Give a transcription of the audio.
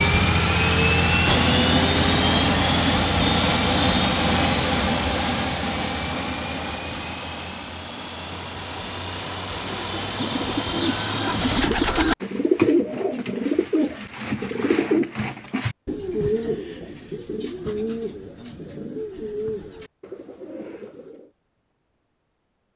(no speech)